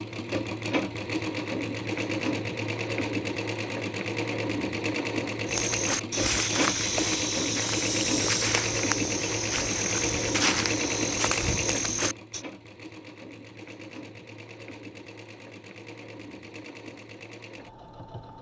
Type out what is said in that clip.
(no speech)